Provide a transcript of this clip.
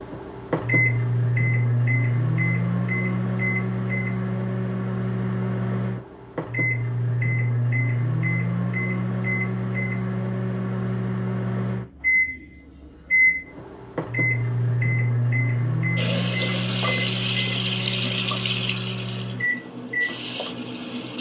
(no speech)